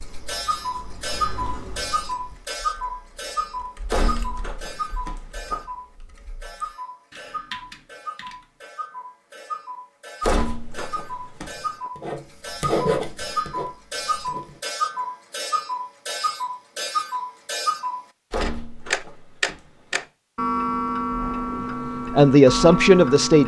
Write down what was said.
And the assumption of the state